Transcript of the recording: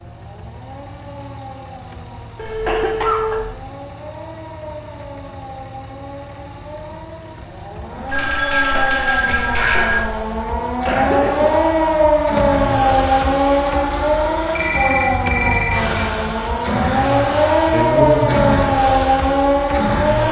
(no speech)